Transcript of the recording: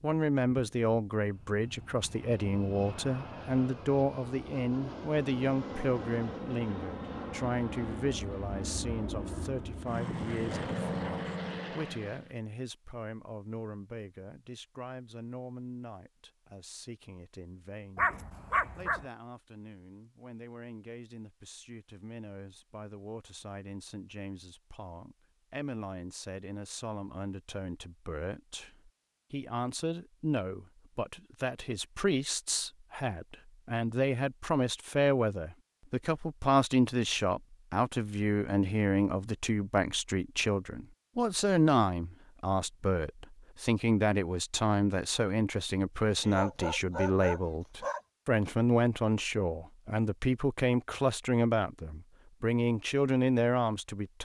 One remembers the old grey bridge across the eddying water and the door of the inn where the young pilgrim lingered, trying to visualize scenes of 35 years before. Whittier, in his poem of Norumbega, describes a Norman knight as seeking it in vain. Later that afternoon, when they were engaged in the pursuit of minnows by the waterside in St. James's Park, Emmeline said in a solemn undertone to Bert, he answered, no, but that his priests had, and they had promised fair weather. The couple passed into the shop, out of view and hearing of the two back street children. "What's her name?" asked Bert, thinking that it was time that so interesting a personality should be labelled. Frenchmen went on shore, and the people came clustering about them, bringing children in their arms to be